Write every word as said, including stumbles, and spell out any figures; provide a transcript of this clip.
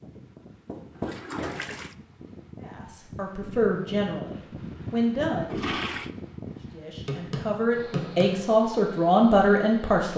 Bass are preferred generally. When done, dish and cover it with egg sauce or drawn butter and parsley.